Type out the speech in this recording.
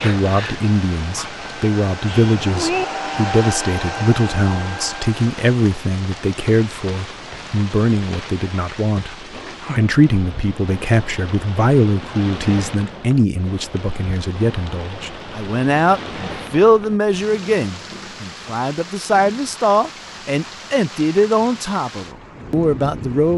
They robbed Indians. They robbed villages. They devastated little towns, taking everything that they cared for and burning what they did not want, and treating the people they captured with viler cruelties than any in which the Buccaneers had yet indulged. I went out and filled the measure again, and climbed up the side of the stall and emptied it on top of them. We were about to row